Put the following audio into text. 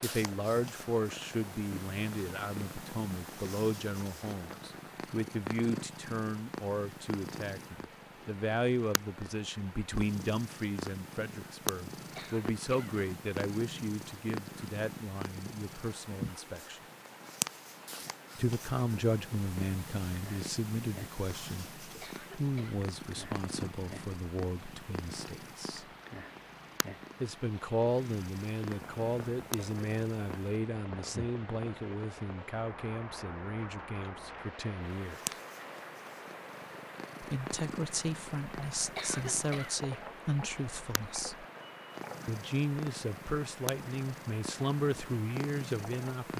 if a large force should be landed on the Potomac below General Holmes, with the view to turn or to attack him, the value of the position between Dumfries and Fredericksburg will be so great that I wish you to give to that line your personal inspection. To the calm judgment of mankind is submitted the question, who was responsible for the war between the states? It's been called, and the man that called it is a man I've laid on the same blanket with in cow camps and ranger camps for 10 years. Integrity, frankness, sincerity, and truthfulness. The genius of purse lightning may slumber through years of inopportunity.